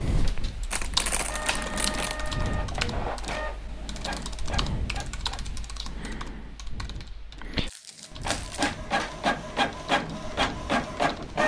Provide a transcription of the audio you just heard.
(no speech)